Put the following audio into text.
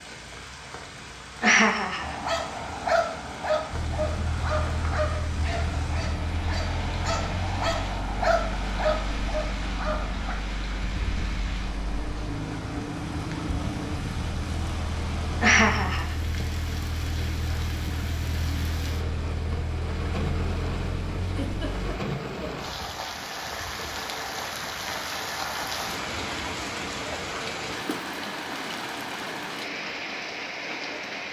(no speech)